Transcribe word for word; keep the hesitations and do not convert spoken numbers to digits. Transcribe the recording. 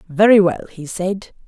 "Very well," he said.